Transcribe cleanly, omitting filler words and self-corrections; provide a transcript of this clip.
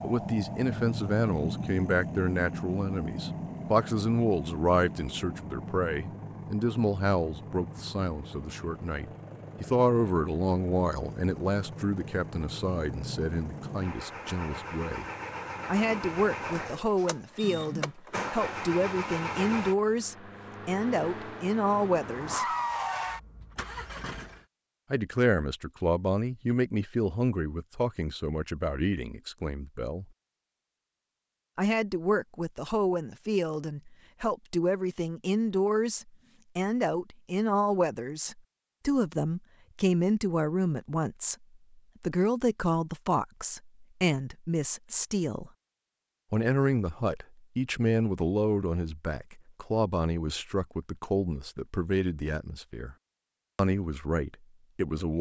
But with these inoffensive animals came back their natural enemies. Foxes and wolves arrived in search of their prey, and dismal howls broke the silence of the short night. He thought over it a long while, and at last drew the captain aside and said in the kindest, gentlest way, "I had to work with the hoe in the field and help do everything indoors and out in all weathers." "I declare, Mr. Clawbonny, you make me feel hungry with talking so much about eating," exclaimed Belle. "I had to work with the hoe in the field and help do everything indoors and out in all weathers." 2 of them came into our room at once, the girl they called the Fox and Miss Steele. On entering the hut, each man with a load on his back, Clawbonny was struck with the coldness that pervaded the atmosphere. Bonny was right. It was a